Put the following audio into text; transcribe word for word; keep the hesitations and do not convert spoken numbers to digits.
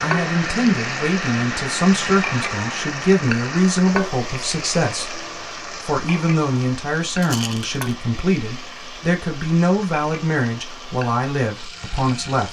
I had intended waiting until some circumstance should give me a reasonable hope of success, for even though the entire ceremony should be completed, there could be no valid marriage while I lived upon its left.